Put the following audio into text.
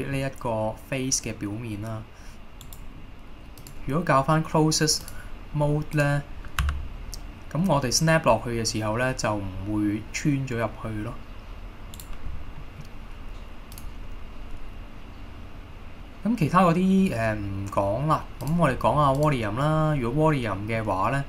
呢一個 face 嘅表面啦。如果校翻 closest mode 咧，咁我哋 snap 落去嘅時候咧，就唔會穿咗入去咯。咁其他嗰啲唔講啦，咁我哋講下 volume 啦。如果 volume 嘅話咧，